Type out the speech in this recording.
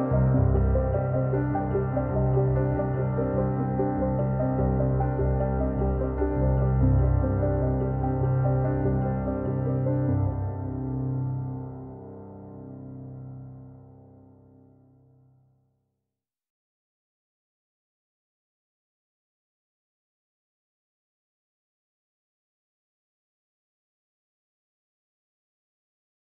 (no speech)